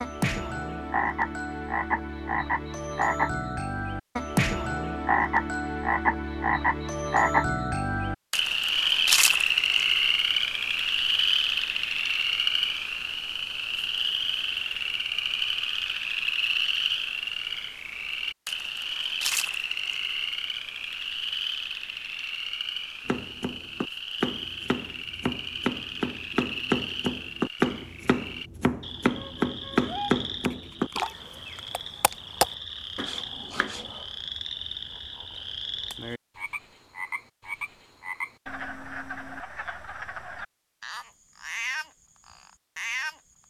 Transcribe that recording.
(no speech)